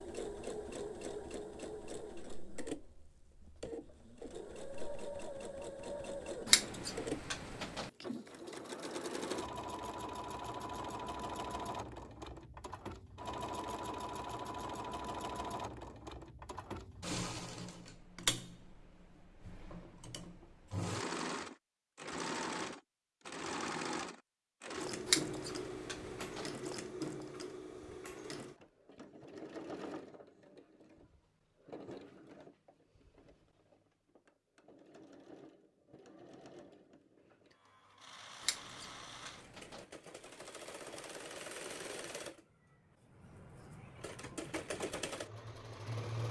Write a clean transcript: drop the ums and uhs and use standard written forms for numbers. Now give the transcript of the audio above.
(no speech)